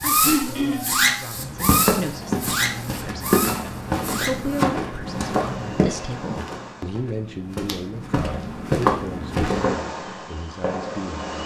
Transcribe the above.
This table. You mentioned the name of God.